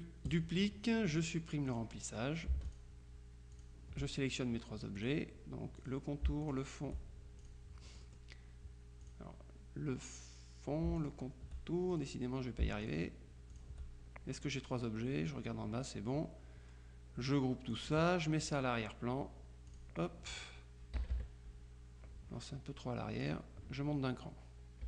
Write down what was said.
duplique, je supprime le remplissage, je sélectionne mes 3 objets, donc le contour, le fond. Alors, le fond, le contour, décidément je ne vais pas y arriver. Est-ce que j'ai 3 objets? Je regarde en bas, c'est bon. Je groupe tout ça, je mets ça à l'arrière-plan. Hop. Alors c'est un peu trop à l'arrière. Je monte d'un cran.